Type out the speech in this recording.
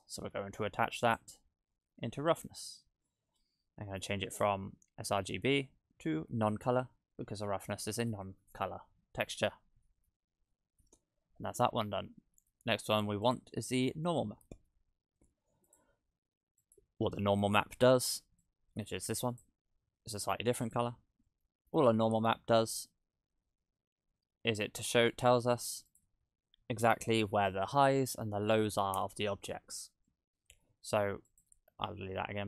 So we're going to attach that into roughness. I'm going to change it from sRGB to non-color because a roughness is a non-color texture. And that's that one done. Next one we want is the normal map. What the normal map does, which is this one, it's a slightly different color. All a normal map does is tells us exactly where the highs and the lows are of the objects. So I'll delete that again.